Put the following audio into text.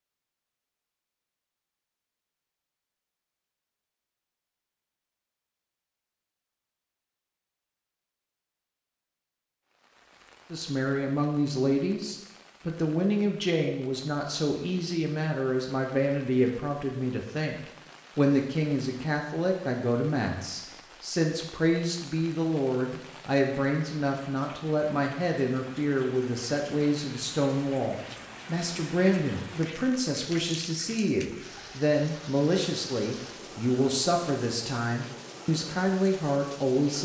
was merry among these ladies, but the winning of Jane was not so easy a matter as my vanity had prompted me to think. When the king is a Catholic, I go to Mass, since, praised be the Lord, I have brains enough not to let my head interfere with the set ways of a stone wall. "Master Brandon, the princess wishes to see you." Then, maliciously, "You will suffer this time," whose kindly heart always